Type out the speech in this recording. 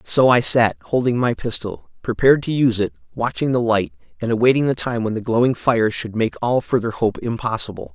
So I sat, holding my pistol, prepared to use it, watching the light, and awaiting the time when the glowing fire should make all further hope impossible.